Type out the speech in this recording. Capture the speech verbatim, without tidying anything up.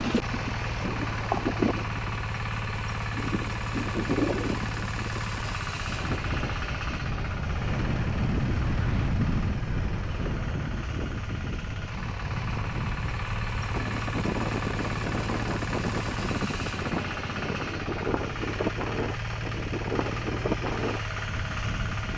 (no speech)